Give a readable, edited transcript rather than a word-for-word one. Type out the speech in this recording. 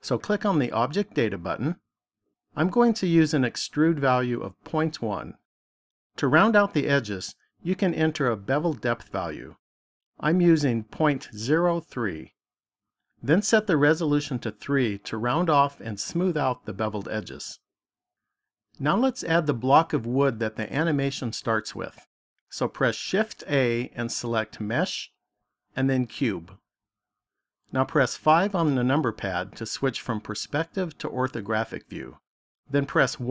So click on the Object Data button. I'm going to use an extrude value of 0.1. To round out the edges, you can enter a bevel depth value. I'm using 0.03. Then set the resolution to 3 to round off and smooth out the beveled edges. Now let's add the block of wood that the animation starts with. So press Shift-A and select Mesh, and then Cube. Now press 5 on the number pad to switch from perspective to orthographic view. Then press